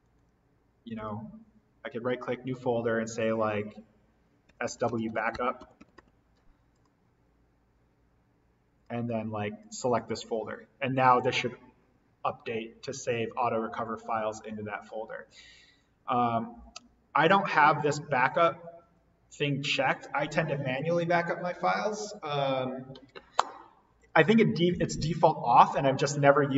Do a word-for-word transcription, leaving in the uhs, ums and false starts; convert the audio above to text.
you know, I could right click new folder and say like S W backup, and then like select this folder. And now this should update to save auto recover files into that folder. Um, I don't have this backup thing checked. I tend to manually back up my files. Um, I think it de it's default off, and I've just never used